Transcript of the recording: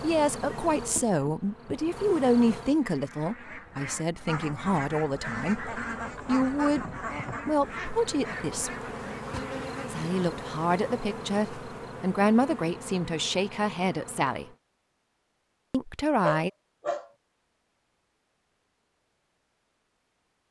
Yes, quite so. But if you would only think a little, I said, thinking hard all the time, you would, well, put it this way. Sally looked hard at the picture, and Grandmother Great seemed to shake her head at Sally. Blinked her eyes.